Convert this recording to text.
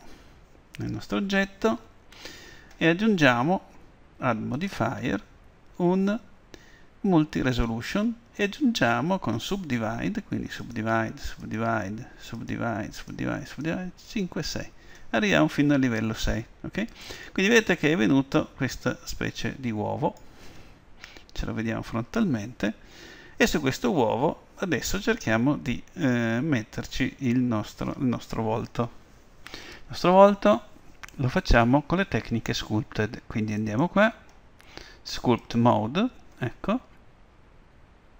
nel nostro oggetto e aggiungiamo al modifier un multi-resolution e aggiungiamo con subdivide, quindi subdivide, 5, 6. Arriviamo fino al livello 6. Okay? Quindi vedete che è venuto questa specie di uovo, ce lo vediamo frontalmente, e su questo uovo adesso cerchiamo di metterci il nostro volto. Il nostro volto lo facciamo con le tecniche sculpted, quindi andiamo qua, sculpt mode, ecco,